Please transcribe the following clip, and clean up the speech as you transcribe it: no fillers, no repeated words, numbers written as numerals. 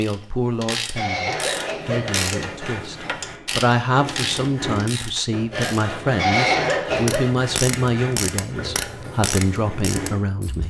of poor Lord Pendle gave me a little twist, but I have for some time perceived that my friends, with whom I spent my younger days, have been dropping around me.